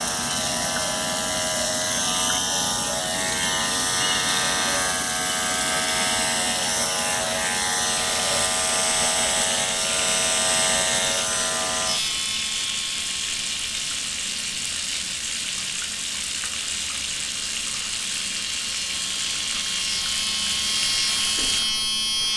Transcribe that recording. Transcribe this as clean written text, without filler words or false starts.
(no speech)